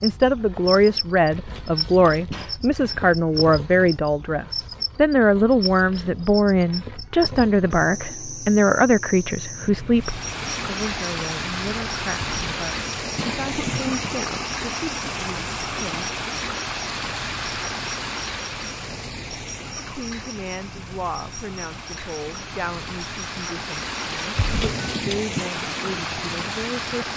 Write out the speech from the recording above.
Instead of the glorious red of glory, Mrs. Cardinal wore a very dull dress. Then there are little worms that bore in just under the bark, and there are other creatures who sleep over their way in little cracks in the bark. If I had changed down, the sheep King commands his law, pronounced the Pole, gallantly seeking defense. Very very very first